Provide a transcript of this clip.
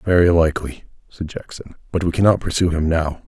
"Very likely," said Jackson, "but we cannot pursue him now.